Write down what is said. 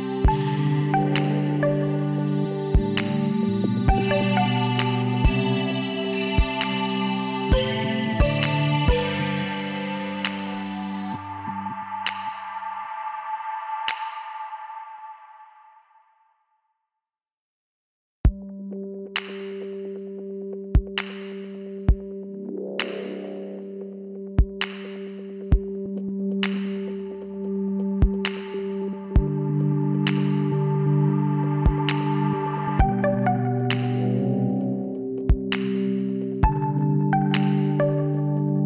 (no speech)